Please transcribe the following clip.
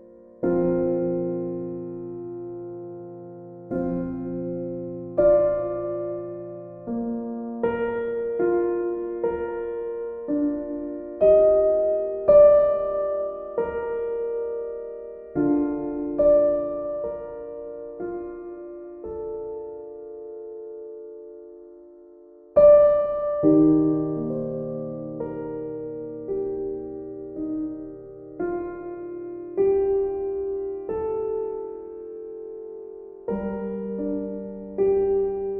(no speech)